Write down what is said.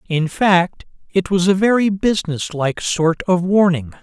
In fact, it was a very business-like sort of warning.